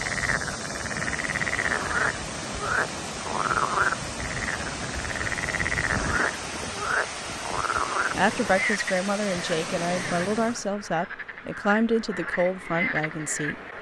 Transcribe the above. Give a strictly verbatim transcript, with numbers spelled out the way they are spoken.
After breakfast, Grandmother and Jake and I bundled ourselves up and climbed into the cold front wagon seat.